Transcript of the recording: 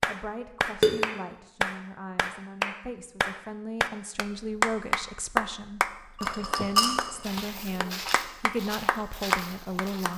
A bright, questioning light shone in her eyes, and on her face was a friendly and strangely roguish expression. With her thin, slender hand, he could not help holding it a little longer.